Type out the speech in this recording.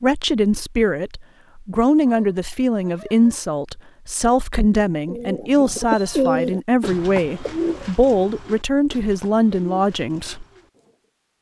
Wretched in spirit, groaning under the feeling of insult, self-condemning, and ill-satisfied in every way, Bold returned to his London lodgings.